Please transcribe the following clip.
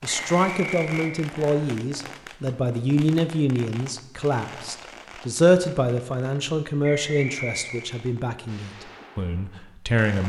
The strike of government employees, led by the Union of Unions, collapsed, deserted by the financial and commercial interests which had been backing it. Tearing